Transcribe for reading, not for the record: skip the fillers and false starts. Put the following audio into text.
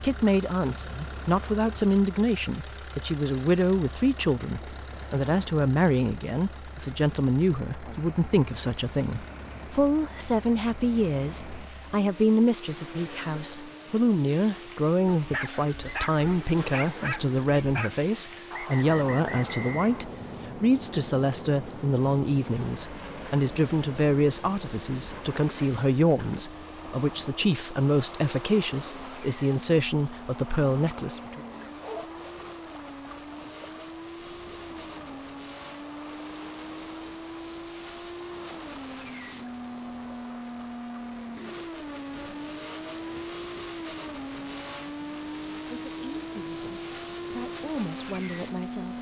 Kit made answer, not without some indignation, that she was a widow with 3 children, and that as to her marrying again, if the gentleman knew her, he wouldn't think of such a thing. Full 7 happy years I have been the mistress of Bleak House. Volumnia, growing with the flight of time pinker as to the red in her face, and yellower as to the white, reads to Sir Leicester in the long evenings, and is driven to various artifices to conceal her yawns, of which the chief and most efficacious is the insertion of the pearl necklace between. And so easy even, that I almost wonder at myself.